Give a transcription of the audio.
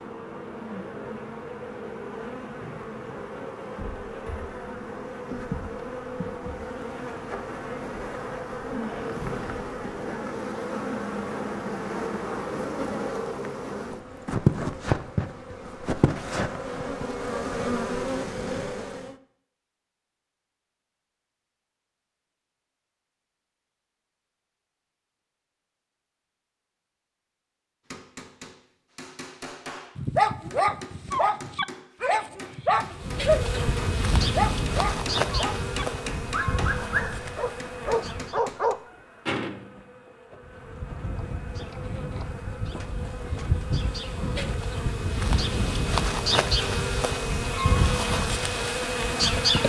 (no speech)